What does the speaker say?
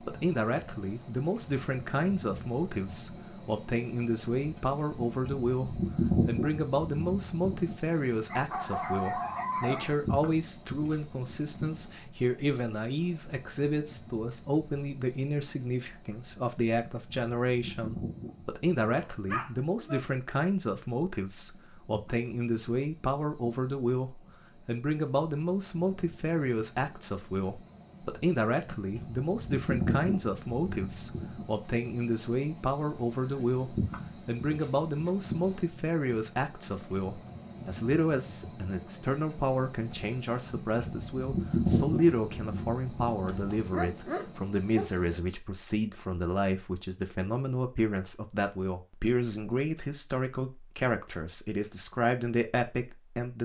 Indirectly, the most different kinds of motives obtain in this way power over the will, and bring about the most multifarious acts of will. Nature, always true and consistent, here even naive, exhibits to us openly the inner significance of the act of generation. But indirectly, the most different kinds of motives obtain in this way power over the will, and bring about the most multifarious acts of will. But indirectly, the most different kinds of motives obtain in this way power over the will, and bring about the most multifarious acts of will. As little as an external power can change or suppress this will, so little can a foreign power deliver it from the miseries which proceed from the life which is the phenomenal appearance of that will. Appears in great historical characters. It is described in the epic and the